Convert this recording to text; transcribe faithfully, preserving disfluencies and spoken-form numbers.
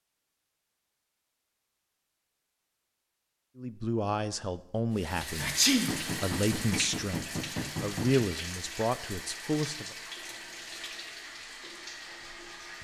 Blue eyes held only happiness, a latent strength, a realism was brought to its fullest effect.